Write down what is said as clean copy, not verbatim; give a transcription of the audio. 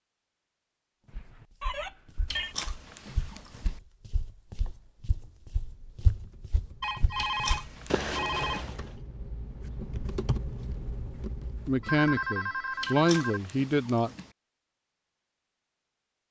Mechanically, blindly, he did not